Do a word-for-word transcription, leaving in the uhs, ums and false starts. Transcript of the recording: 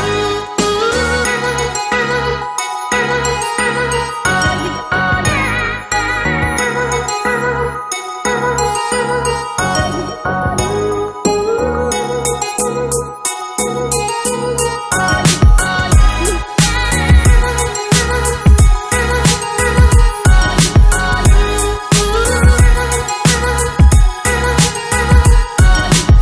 (no speech)